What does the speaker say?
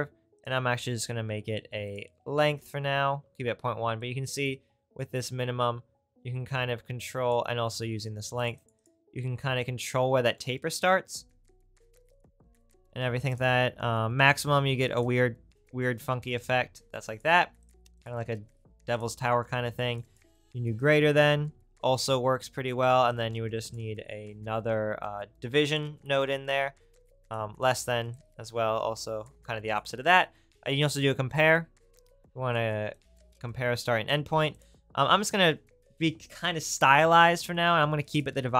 And I'm actually just going to make it a length for now. Keep it at 0.1. But you can see with this minimum, you can kind of control, and also using this length, you can kind of control where that taper starts. And everything like that. Maximum, you get a weird funky effect. That's like that. Kind of like a Devil's Tower kind of thing. You do greater than. Also works pretty well. And then you would just need another division node in there. Less than as well. Also kind of the opposite of that. You can also do a compare. You want to compare a start and end point. I'm just going to be kind of stylized for now. And I'm going to keep it the divide.